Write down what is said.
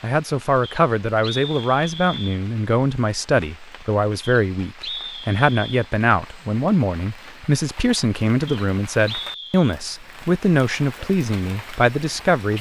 I had so far recovered that I was able to rise about noon and go into my study, though I was very weak, and had not yet been out, when one morning Mrs. Pearson came into the room and said, "Illness, with the notion of pleasing me by the discovery